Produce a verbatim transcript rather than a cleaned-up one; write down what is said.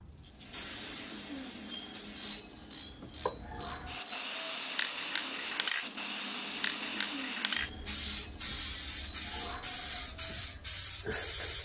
(no speech)